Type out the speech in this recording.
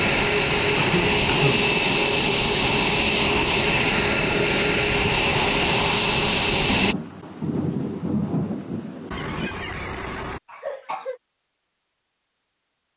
(no speech)